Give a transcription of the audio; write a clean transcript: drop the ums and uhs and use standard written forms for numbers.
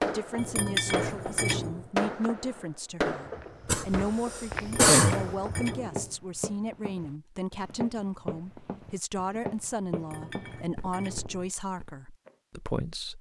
Difference in their social position made no difference to her, and no more frequent or more welcome guests were seen at Raynham than Captain Duncombe, his daughter and son-in-law, and honest Joyce Harker. The points